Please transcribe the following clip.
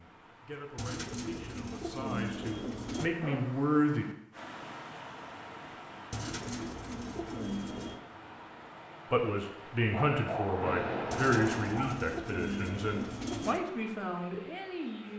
get up a reputation on the side to make me worthy. But was being hunted for by various relief expeditions, and might be found any